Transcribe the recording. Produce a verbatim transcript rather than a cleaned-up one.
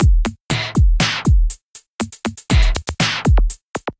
(no speech)